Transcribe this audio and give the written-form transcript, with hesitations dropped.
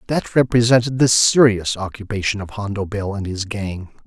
That represented the serious occupation of Hondo Bill and his gang.